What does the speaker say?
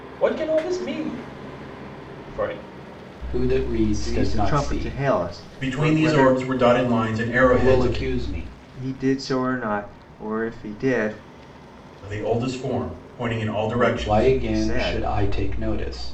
What can all this mean? Freud. Who that reads does not trumpet see. To hail us. Between these orbs were dotted lines and arrowheads. Will accuse me. He did so or not, or if he did. The oldest form, pointing in all directions. Why again should I take notice?